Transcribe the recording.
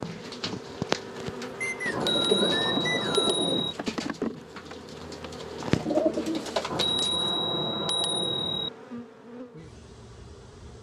(no speech)